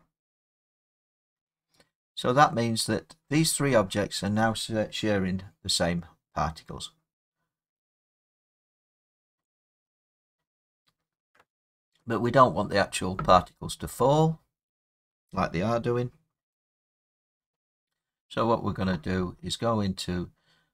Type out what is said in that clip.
So that means that these three objects are now sharing the same particles. But we don't want the actual particles to fall like they are doing. So what we're going to do is go into